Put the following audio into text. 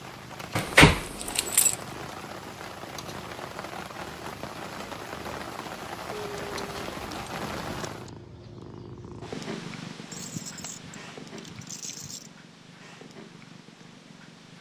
(no speech)